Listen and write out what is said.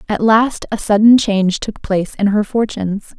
At last, a sudden change took place in her fortunes.